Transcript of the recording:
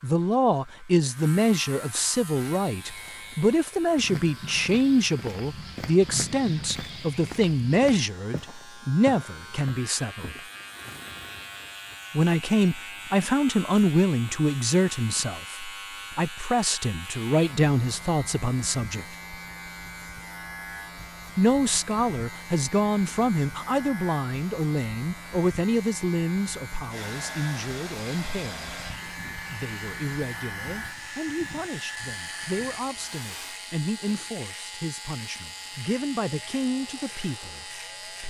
The law is the measure of civil right, but if the measure be changeable, the extent of the thing measured never can be settled. When I came, I found him unwilling to exert himself. I pressed him to write down his thoughts upon the subject. No scholar has gone from him, either blind or lame, or with any of his limbs or powers injured or impaired. They were irregular, and he punished them. They were obstinate, and he enforced his punishment, given by the king to the people.